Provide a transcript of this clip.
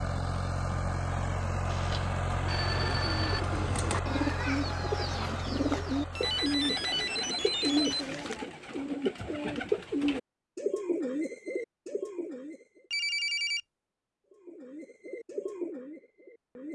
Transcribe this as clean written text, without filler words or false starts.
(no speech)